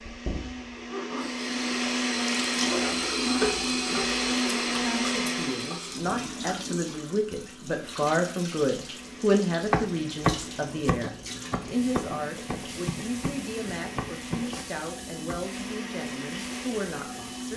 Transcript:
Not absolutely wicked, but far from good, who inhabit the regions of the air. In his art would easily be a match for two stout and well-to-do gentlemen who were not